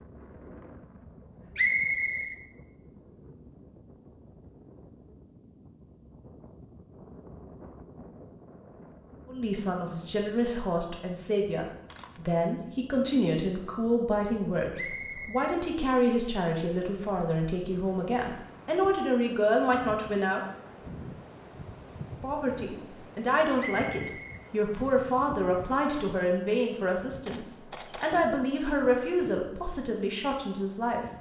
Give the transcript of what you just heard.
Only son of his generous host and saviour. Then he continued in cool, biting words. Why didn't he carry his charity a little farther and take you home again? An ordinary girl might not win out. Poverty, and I don't like it. Your poor father applied to her in vain for assistance, and I believe her refusal positively shortened his life.